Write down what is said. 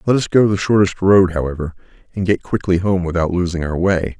Let us go the shortest road, however, and get quickly home without losing our way.